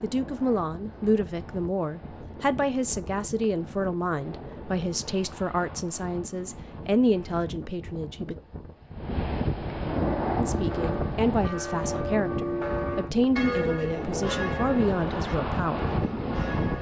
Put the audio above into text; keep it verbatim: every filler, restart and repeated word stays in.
The Duke of Milan, Ludovic the Moor, had by his sagacity and fertile mind, by his taste for arts and sciences, and the intelligent patronage he began speaking, and by his facile character, obtained in Italy a position far beyond his real power.